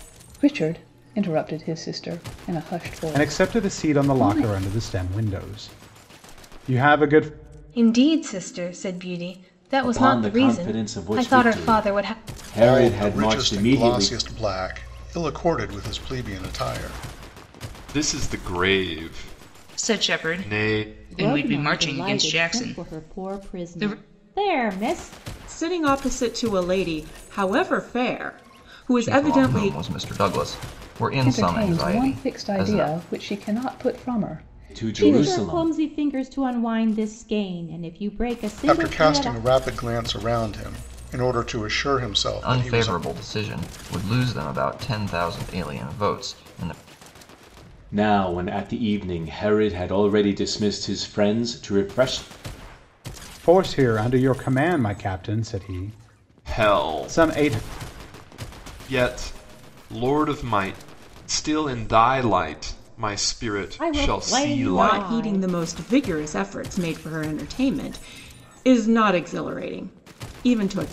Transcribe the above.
Richard, interrupted his sister in a hushed voice, and accepted a seat on the locker under the stem windows. You have a good... Indeed, sister, said Beauty. That was not the reason. I thought our father would have... Harriet had marched immediately... The glossiest black, ill-accorded with his plebeian attire. This is the grave, said Shepard. Nay, and we'd be marching against Jackson. For her poor prisoner. There, miss. Sitting opposite to a lady, however fair, who is evidently... was Mr. Douglas. We're in some anxiety. One fixed idea which she cannot put from her. To Jerusalem. Use your clumsy fingers to unwind this skein, and if you break a single... After casting a rapid glance around him, in order to assure himself that unfavorable decision would lose them about 10,000 alien votes. Now, when at the evening Herod had already dismissed his friends to refresh... Force here under your command, my captain, said he. Hell. Some 8... Yet, Lord of Might, still in thy light, my spirit shall see light. Not heeding the most vigorous efforts made for her entertainment is not exhilarating, even to a